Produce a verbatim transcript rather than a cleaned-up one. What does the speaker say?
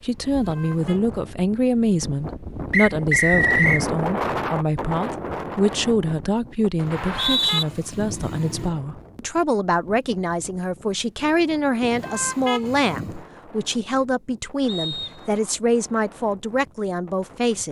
She turned on me with a look of angry amazement, not undeserved in her own, on my part, which showed her dark beauty in the perfection of its luster and its power. Trouble about recognizing her, for she carried in her hand a small lamp, which she held up between them, that its rays might fall directly on both faces.